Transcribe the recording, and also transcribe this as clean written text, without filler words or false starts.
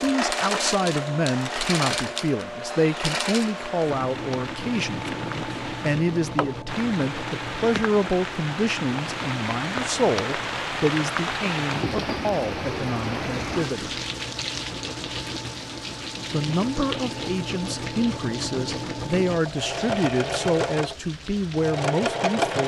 things outside of men cannot be feelings. They can only call out or occasion feeling, and it is the attainment of pleasurable conditionings in mind or soul that is the aim of all economic activity. The number of agents increases. They are distributed so as to be where most useful